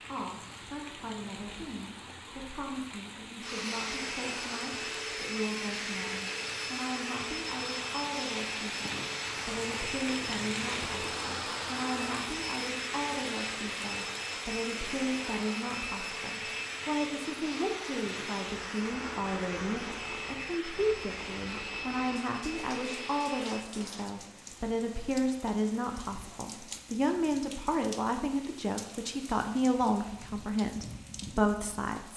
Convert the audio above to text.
Oh, that's quite another thing. I promise you that you should not be so tonight, but you will go tonight. And I am happy I was all the worst before, but it is truly that is not possible. And I am happy I was all the worst before, but it is truly that is not possible. Why, this is a victory, cried the Queen, all radiant. A complete victory. When I am happy, I wish all the rest be so, but it appears that is not possible. The young man departed, laughing at the joke which he thought he alone could comprehend. Both sides,